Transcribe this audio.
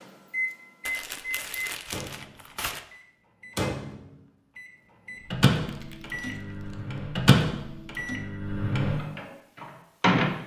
(no speech)